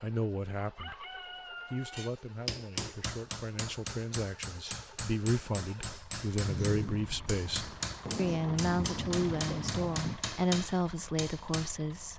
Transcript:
I know what happened. He used to let them have money for short financial transactions be refunded within a very brief space. And mounted Tallulah in his door, and himself slayed the corpses.